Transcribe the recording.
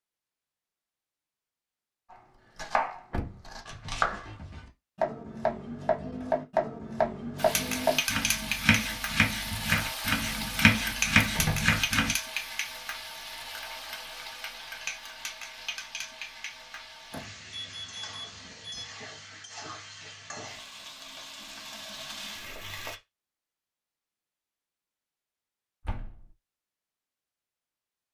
(no speech)